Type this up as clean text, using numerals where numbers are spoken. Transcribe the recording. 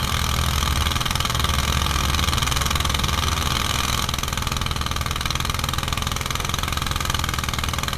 (no speech)